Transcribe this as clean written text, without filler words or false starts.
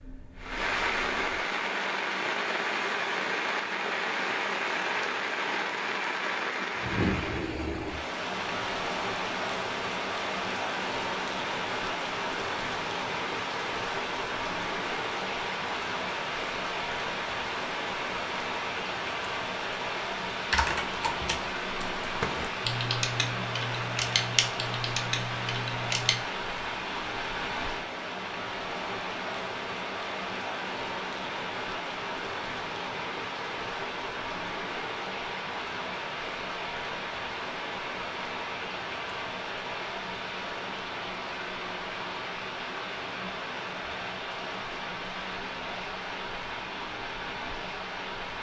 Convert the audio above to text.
(no speech)